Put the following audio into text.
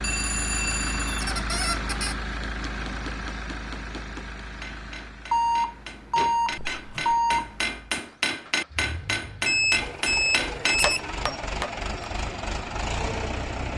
(no speech)